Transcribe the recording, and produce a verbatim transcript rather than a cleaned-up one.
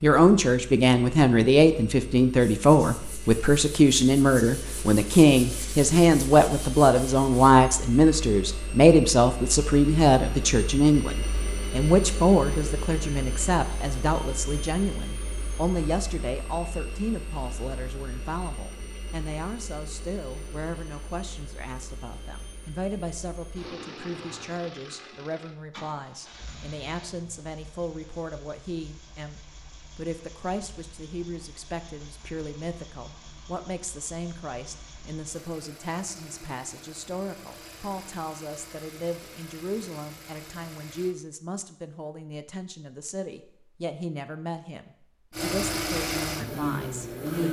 Your own church began with Henry the Eighth in fifteen thirty-four, with persecution and murder, when the king, his hands wet with the blood of his own wives and ministers, made himself the supreme head of the church in England. And which four does the clergyman accept as doubtlessly genuine? Only yesterday all thirteen of Paul's letters were infallible, and they are so still wherever no questions are asked about them. Invited by several people to prove these charges, the Reverend replies, in the absence of any full report of what he and But if the Christ which the Hebrews expected was purely mythical, what makes the same Christ in the supposed Tacitus passage historical? Paul tells us that he lived in Jerusalem at a time when Jesus must have been holding the attention of the city, yet he never met him. To this the clergyman replies,